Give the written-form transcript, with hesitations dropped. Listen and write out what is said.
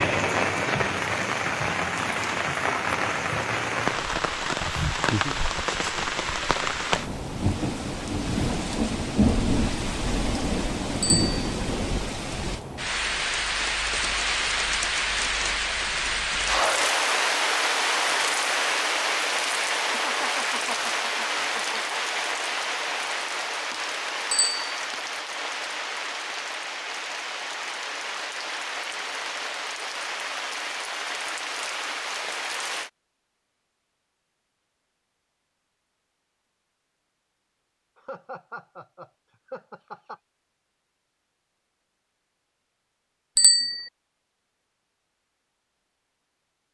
(no speech)